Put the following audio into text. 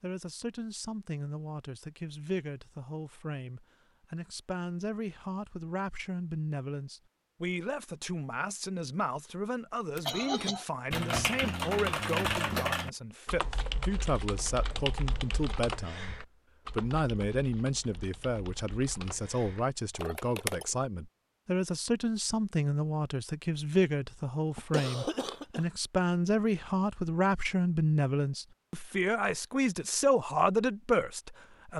There is a certain something in the waters that gives vigour to the whole frame, and expands every heart with rapture and benevolence. We left the 2 masts in his mouth to prevent others being confined in the same horrid gulf of darkness and filth. 2 travellers sat talking until bedtime, but neither made any mention of the affair which had recently set all Wrychester agog with excitement. There is a certain something in the waters that gives vigour to the whole frame, and expands every heart with rapture and benevolence. Fear I squeezed it so hard that it burst,